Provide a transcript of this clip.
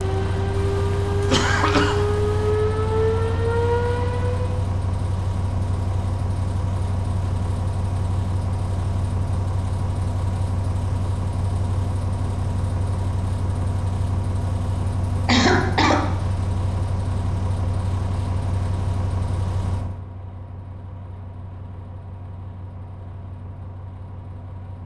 (no speech)